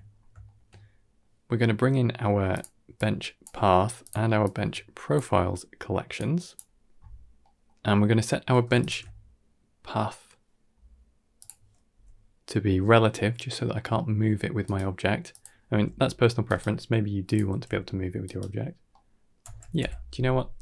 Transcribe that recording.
We're going to bring in our bench path and our bench profiles collections. And we're going to set our bench path to be relative, just so that I can't move it with my object. I mean, that's personal preference. Maybe you do want to be able to move it with your object. Yeah, do you know what?